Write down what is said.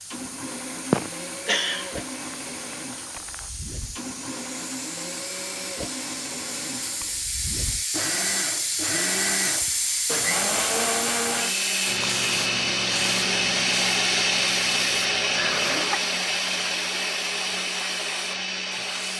(no speech)